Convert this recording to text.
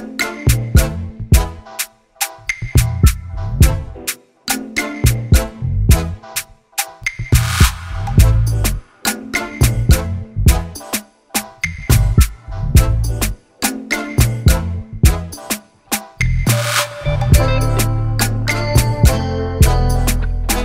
(no speech)